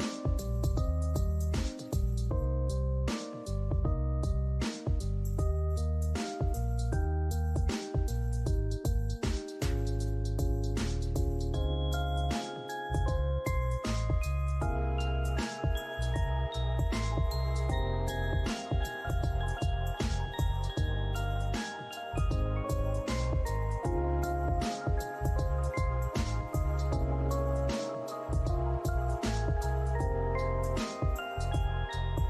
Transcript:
(no speech)